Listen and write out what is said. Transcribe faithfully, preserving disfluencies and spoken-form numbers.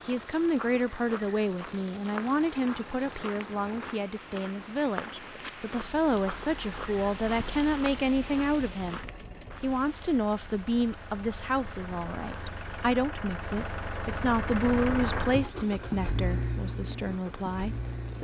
He has come the greater part of the way with me, and I wanted him to put up here as long as he had to stay in this village. But the fellow is such a fool that I cannot make anything out of him. He wants to know if the beam of this house is all right. I don't mix it. It's not the Booloo's place to mix nectar, was the stern reply.